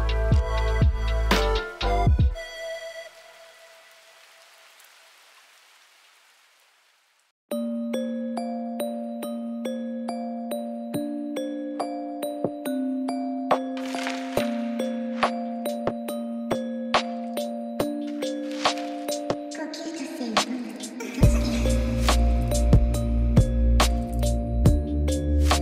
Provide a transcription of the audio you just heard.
(no speech)